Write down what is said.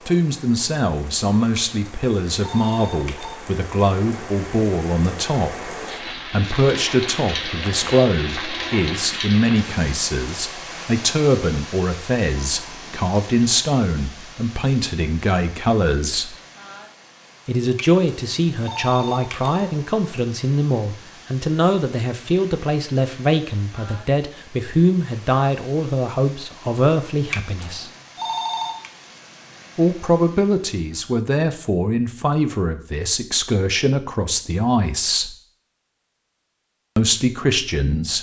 Tombs themselves are mostly pillars of marble with a globe or ball on the top, and perched atop of this globe is, in many cases, a turban or a fez carved in stone and painted in gay colours. It is a joy to see her childlike pride and confidence in them all, and to know that they have filled the place left vacant by the dead with whom had died all her hopes of earthly happiness. All probabilities were therefore in favour of this excursion across the ice. Mostly Christians,